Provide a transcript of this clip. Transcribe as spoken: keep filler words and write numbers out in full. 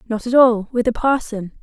Not at all, with a parson.